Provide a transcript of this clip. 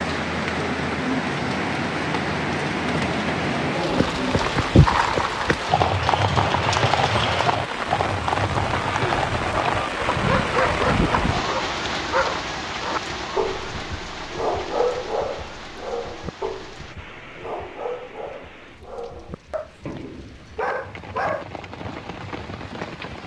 (no speech)